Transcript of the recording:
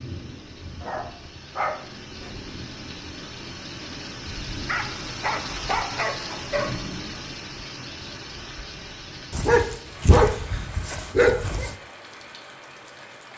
(no speech)